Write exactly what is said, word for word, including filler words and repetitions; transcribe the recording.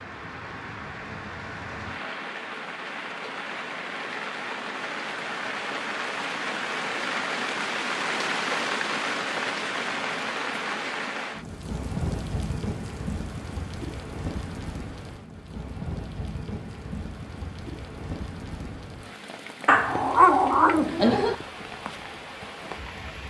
Ano?